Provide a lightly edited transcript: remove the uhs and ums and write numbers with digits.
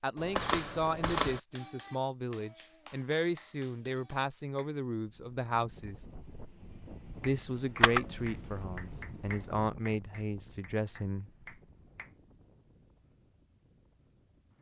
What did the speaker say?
At length they saw in the distance a small village, and very soon they were passing over the roofs of the houses. This was a great treat for Hans, and his aunt made haste to dress him.